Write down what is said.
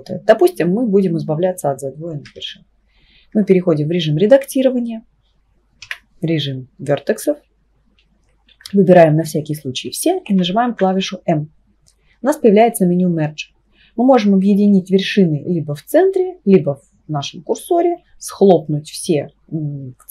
Допустим, мы будем избавляться от задвоенных вершин. Мы переходим в режим редактирования, режим вертексов, выбираем на всякий случай все и нажимаем клавишу M. У нас появляется меню Merge. Мы можем объединить вершины либо в центре, либо в нашем курсоре, схлопнуть все